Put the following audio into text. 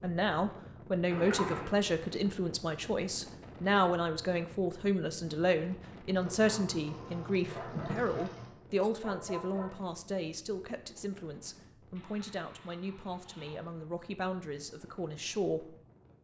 And now, when no motive of pleasure could influence my choice, now when I was going forth homeless and alone, in uncertainty, in grief, in peril, the old fancy of long past days still kept its influence, and pointed out my new path to me among the rocky boundaries of the Cornish shore.